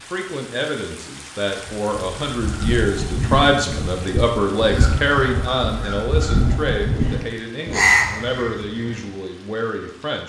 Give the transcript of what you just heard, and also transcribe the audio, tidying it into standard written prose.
Frequent evidences that for 100 years the tribesmen of the Upper Lakes carried on an illicit trade with the hated English. Whenever the usually wary French